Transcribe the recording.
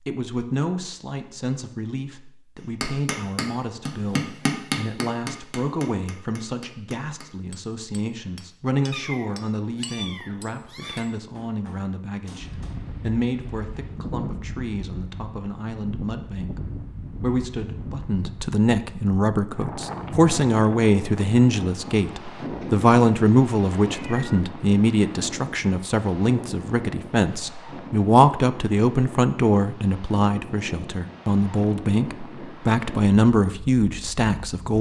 It was with no slight sense of relief that we paid our modest bill, and at last broke away from such ghastly associations. Running ashore on the lee bank, we wrapped the canvas awning around the baggage, and made for a thick clump of trees on the top of an island mudbank, where we stood buttoned to the neck in rubber coats, forcing our way through the hingeless gate, the violent removal of which threatened the immediate destruction of several lengths of rickety fence. We walked up to the open front door and applied for shelter. On the bold bank, backed by a number of huge stacks of gold